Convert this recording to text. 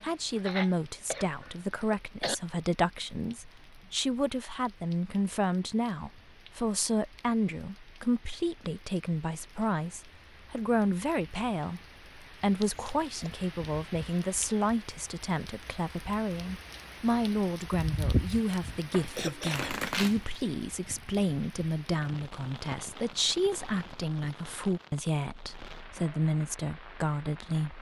Had she the remotest doubt of the correctness of her deductions, she would have had them confirmed now, for Sir Andrew, completely taken by surprise, had grown very pale, and was quite incapable of making the slightest attempt at clever parrying. "My Lord Grenville, you have the gift of gab. Will you please explain to Madame the Comtesse that she is acting like a fool?" "As yet," said the minister guardedly.